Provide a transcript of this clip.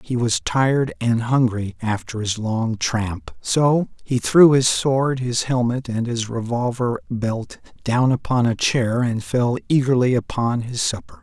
He was tired and hungry after his long tramp, so he threw his sword, his helmet, and his revolver belt down upon a chair and fell eagerly upon his supper.